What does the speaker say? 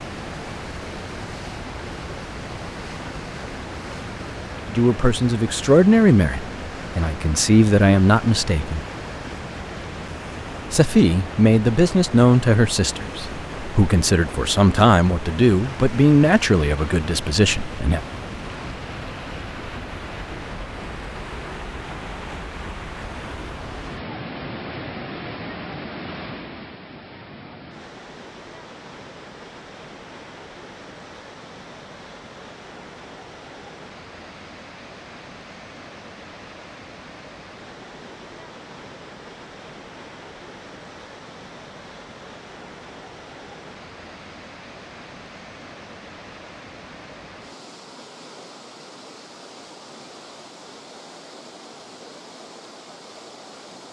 You were persons of extraordinary merit, and I conceive that I am not mistaken. Safie made the business known to her sisters, who considered for some time what to do, but being naturally of a good disposition,